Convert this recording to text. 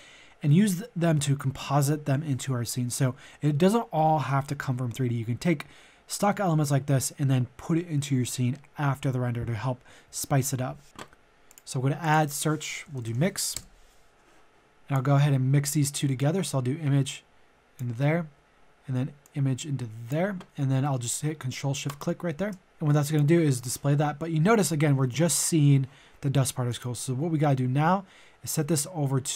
and use them to composite them into our scene. So it doesn't all have to come from 3D. You can take stock elements like this and then put it into your scene after the render to help spice it up. So I'm going to add search, we'll do mix, and I'll go ahead and mix these two together. So I'll do image into there, and then image into there, and then I'll just hit Control-Shift-Click right there. And what that's going to do is display that. But you notice, again, we're just seeing the dust particles. So what we got to do now is set this over